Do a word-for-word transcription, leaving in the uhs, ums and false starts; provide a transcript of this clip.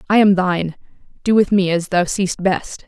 I am thine. Do with me as thou seest best.